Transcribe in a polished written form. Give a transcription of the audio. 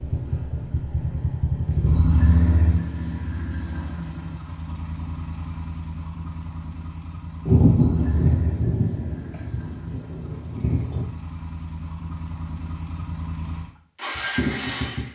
(no speech)